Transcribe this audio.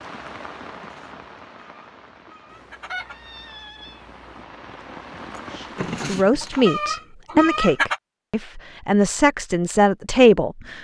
Roast meat and the cake, and the sexton sat at the table.